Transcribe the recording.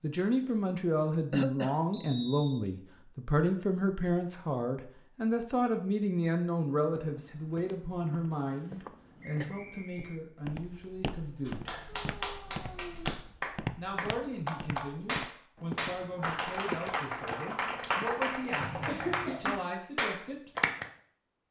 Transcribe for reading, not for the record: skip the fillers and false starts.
The journey from Montreal had been long and lonely. The parting from her parents hard, and the thought of meeting the unknown relatives had weighed upon her mind and helped to make her unusually subdued. "Now, guardian," he continued, when Fargo had carried out this order, "what was he at? Shall I suggest it?"